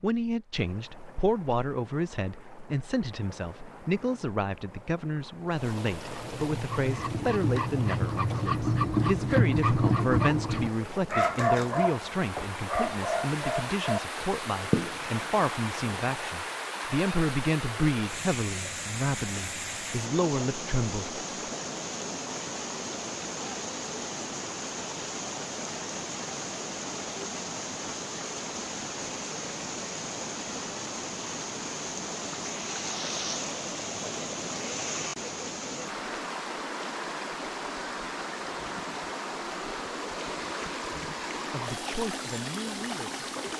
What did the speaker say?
When he had changed, poured water over his head, and scented himself, Nicholas arrived at the governor's rather late, but with the phrase, better late than never on his lips. It is very difficult for events to be reflected in their real strength and completeness amid the conditions of court life and far from the scene of action. The Emperor began to breathe heavily and rapidly. His lower lip trembled. Of the choice of a new ruler.